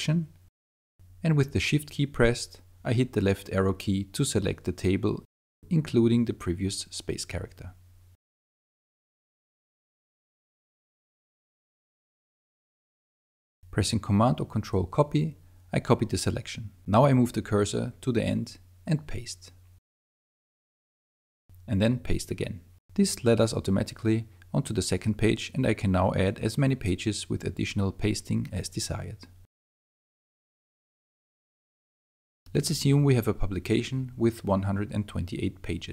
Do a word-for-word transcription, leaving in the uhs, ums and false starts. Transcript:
and with the Shift key pressed, I hit the left arrow key to select the table, including the previous space character. Pressing Command or Control Copy, I copied the selection. Now I move the cursor to the end and paste. And then paste again. This led us automatically onto the second page, and I can now add as many pages with additional pasting as desired. Let's assume we have a publication with one hundred twenty-eight pages.